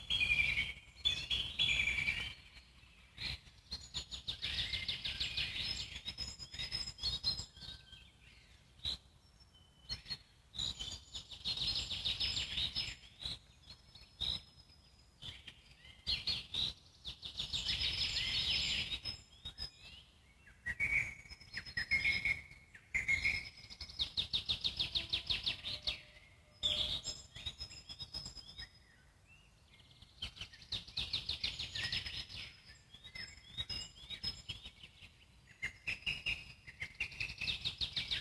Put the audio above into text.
(no speech)